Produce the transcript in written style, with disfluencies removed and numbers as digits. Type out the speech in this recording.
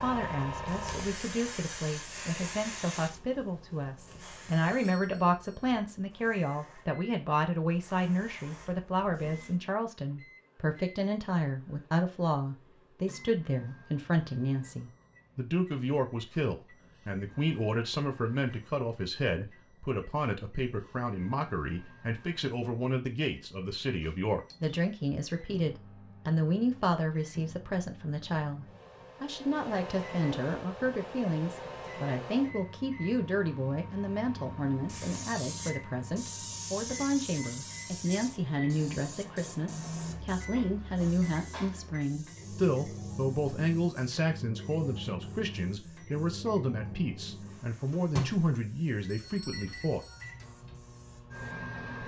Father asked us what we could do for the place that had been so hospitable to us, and I remembered a box of plants in the carryall that we had bought at a wayside nursery for the flower beds in Charleston. Perfect and entire, without a flaw, they stood there confronting Nancy. The Duke of York was killed, and the Queen ordered some of her men to cut off his head, put upon it a paper crown in mockery, and fix it over one of the gates of the city of York. The drinking is repeated, and the weaning father receives a present from the child. I should not like to offend her or hurt her feelings, but I think we'll keep you, dirty boy, and the mantle ornaments in the attic for the present, or the barn chamber. If Nancy had a new dress at Christmas, Kathleen had a new hat in the spring. Still, though both Angles and Saxons called themselves Christians, they were seldom at peace, and for more than 200 years they frequently fought.